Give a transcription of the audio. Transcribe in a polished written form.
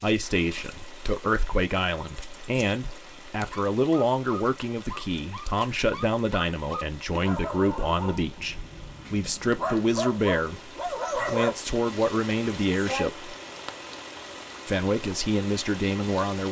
ice station to Earthquake Island, and after a little longer working of the key, Tom shut down the dynamo and joined the group on the beach. We've stripped the Whizzer bare, glanced toward what remained of the airship. Fenwick, as he and Mr. Damon were on their